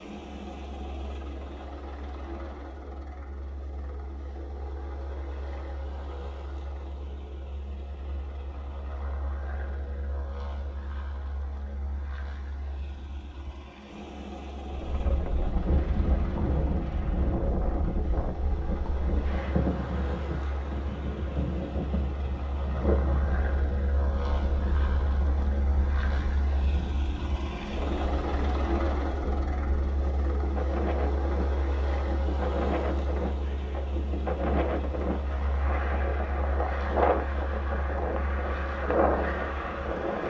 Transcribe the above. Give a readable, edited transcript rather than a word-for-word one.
(no speech)